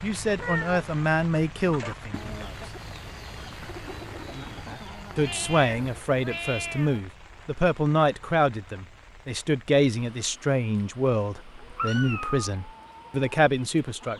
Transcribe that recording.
You said on Earth a man may kill the thing he loves. Stood swaying, afraid at first to move. The purple night crowded them. They stood gazing at this strange world, their new prison. Over the cabin superstructure